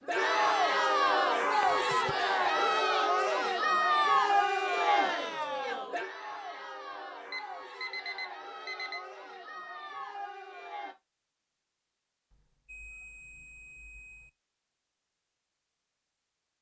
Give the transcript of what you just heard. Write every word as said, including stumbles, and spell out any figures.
(no speech)